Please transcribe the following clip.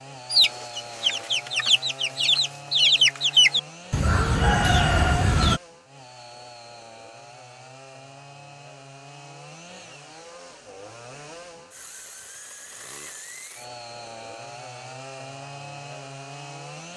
(no speech)